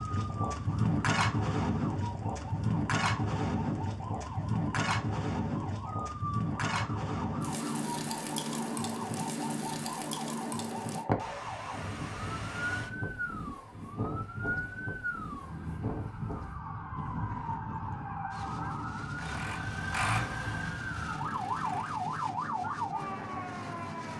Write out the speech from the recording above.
(no speech)